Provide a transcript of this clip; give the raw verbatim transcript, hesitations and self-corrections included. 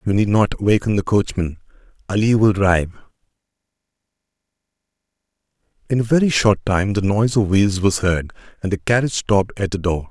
You need not waken the coachman. Ali will drive. In a very short time, the noise of wheels was heard, and the carriage stopped at the door.